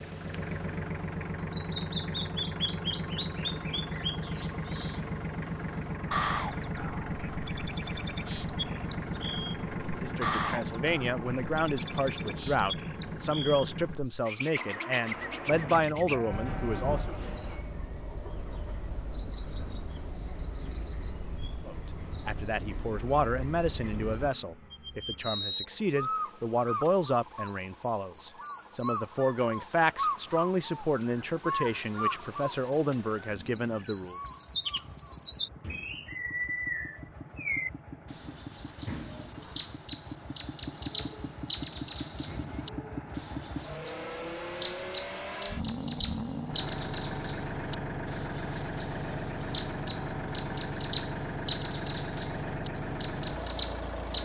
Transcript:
District of Transylvania, when the ground is parched with drought, some girls strip themselves naked and, led by an older woman who is also after that, he pours water and medicine into a vessel. If the charm has succeeded, the water boils up and rain follows. Some of the foregoing facts strongly support an interpretation which Professor Oldenburg has given of the rule.